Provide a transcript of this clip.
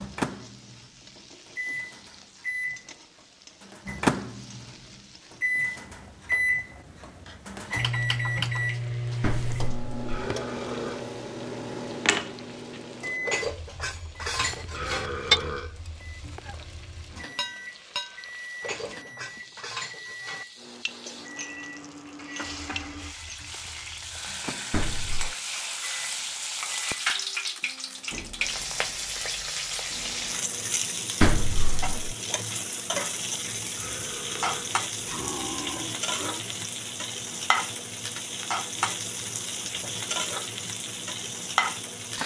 (no speech)